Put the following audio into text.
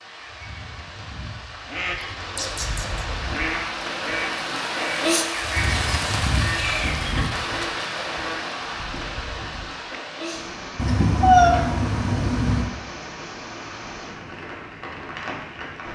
(no speech)